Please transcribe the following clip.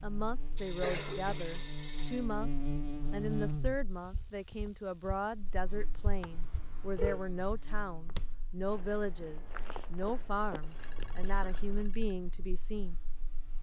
A month they rode together, 2 months, and in the 3rd month they came to a broad desert plain, where there were no towns, no villages, no farms, and not a human being to be seen.